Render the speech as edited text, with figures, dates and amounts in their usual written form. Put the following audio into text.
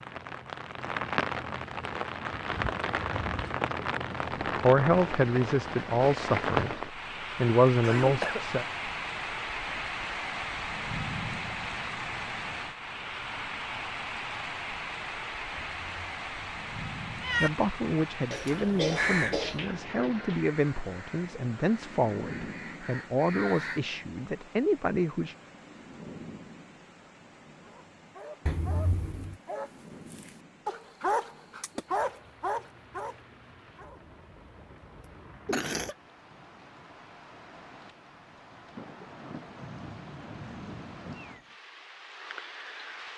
Orhelf had resisted all suffering, and was in a most set. The bottle which had given the information was held to be of importance, and thenceforward an order was issued that anybody who